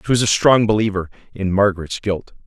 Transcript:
who was a strong believer in Margaret's guilt.